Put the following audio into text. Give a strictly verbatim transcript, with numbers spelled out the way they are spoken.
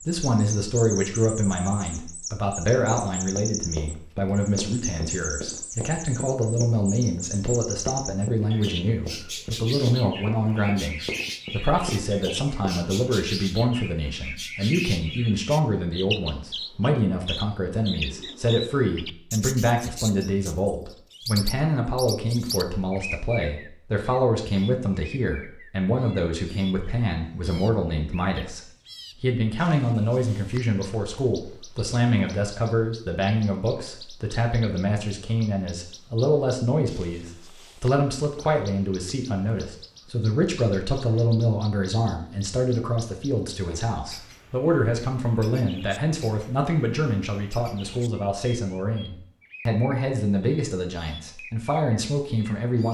This one is the story which grew up in my mind, about the bear outline related to me by one of Miss Rutan's hearers. The captain called the little mill names and told it to stop in every language he knew, but the little mill went on grinding. The prophecy said that sometime a deliverer should be born for the nation, a new king even stronger than the old ones, mighty enough to conquer its enemies, set it free, and bring back the splendid days of old. When Pan and Apollo came for Tmolus to play, their followers came with them to hear, and one of those who came with Pan was a mortal named Midas. He had been counting on the noise and confusion before school, the slamming of desk covers, the banging of books, the tapping of the master's cane, and his "a little less noise, please," to let him slip quietly into his seat unnoticed. So the rich brother took the little mill under his arm and started across the fields to his house. The order has come from Berlin that henceforth nothing but German shall be taught in the schools of Alsace and Lorraine. It had more heads than the biggest of the giants, and fire and smoke came from every one